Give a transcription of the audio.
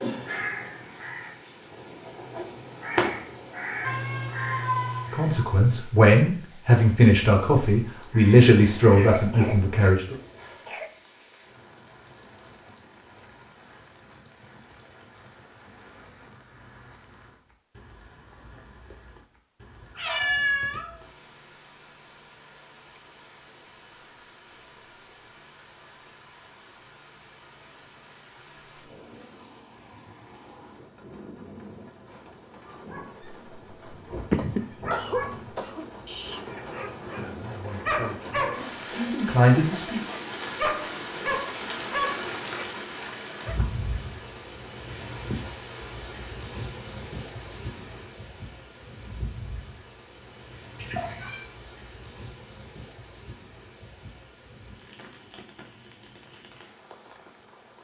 consequence when, having finished our coffee, we leisurely strolled up and opened the carriage door. He's inclined to dispute.